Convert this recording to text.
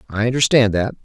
I understand that.